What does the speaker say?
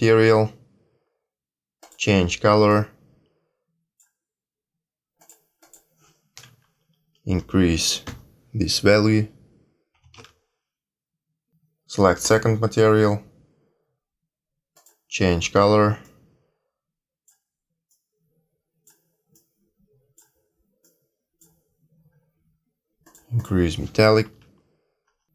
material, change color, increase this value, select second material, change color, increase metallic,